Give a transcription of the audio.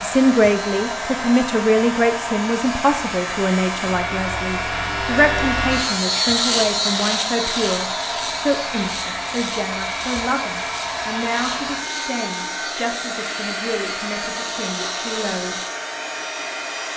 Sin gravely, to commit a really great sin was impossible to a nature like Leslie. Direct temptation would shrink away from one so pure, so innocent, so generous, so loving, and now she was ashamed, just as if she had really committed the sin which she loathed.